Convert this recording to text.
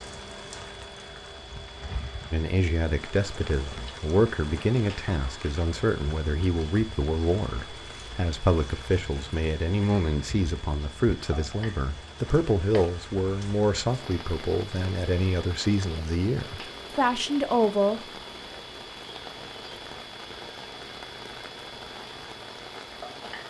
In Asiatic despotism, a worker beginning a task is uncertain whether he will reap the reward, as public officials may at any moment seize upon the fruits of his labor. The purple hills were more softly purple than at any other season of the year. Fashioned oval.